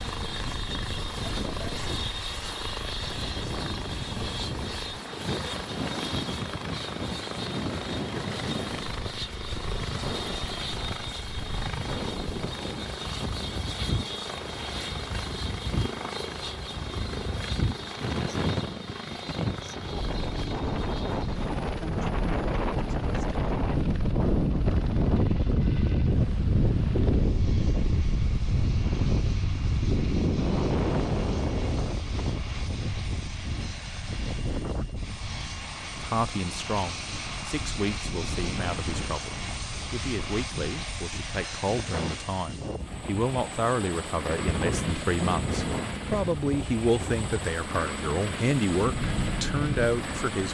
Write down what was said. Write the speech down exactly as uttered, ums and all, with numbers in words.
Hearty and strong, six weeks will see him out of his trouble. If he is weakly, or should take cold during the time, he will not thoroughly recover in less than three months. Probably he will think that they are part of your own handiwork, turned out for his